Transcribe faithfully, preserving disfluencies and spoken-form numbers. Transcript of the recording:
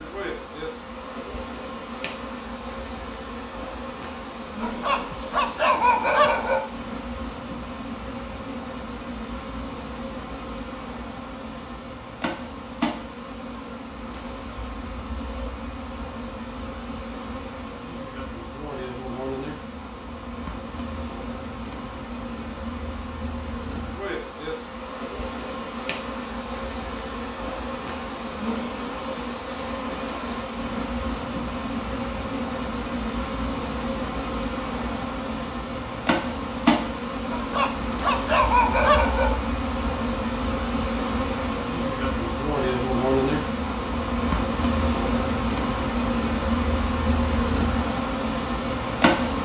(no speech)